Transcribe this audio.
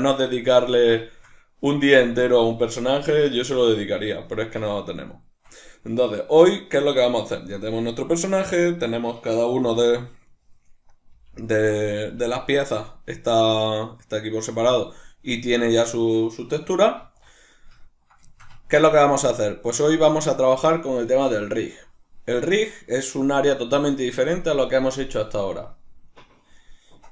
No dedicarle un día entero a un personaje, yo se lo dedicaría, pero es que no lo tenemos. Entonces, hoy, ¿qué es lo que vamos a hacer? Ya tenemos nuestro personaje, tenemos cada uno de las piezas, está aquí por separado y tiene ya su textura. ¿Qué es lo que vamos a hacer? Pues hoy vamos a trabajar con el tema del rig. El rig es un área totalmente diferente a lo que hemos hecho hasta ahora.